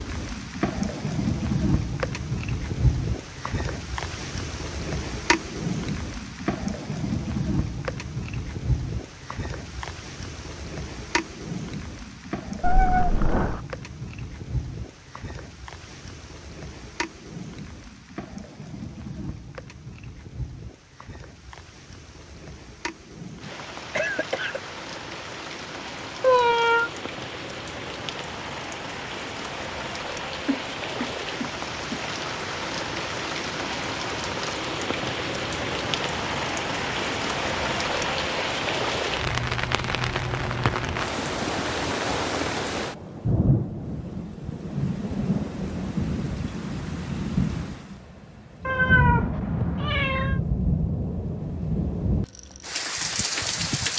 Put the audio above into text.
(no speech)